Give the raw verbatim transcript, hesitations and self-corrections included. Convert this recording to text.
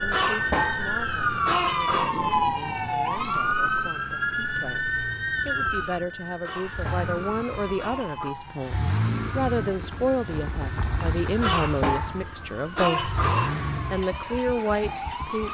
Two small ones would also leave the rain bottle clump of pea plants. It would be better to have a group of either one or the other of these plants, rather than spoil the effect by the inharmonious mixture of both. And the clear white pink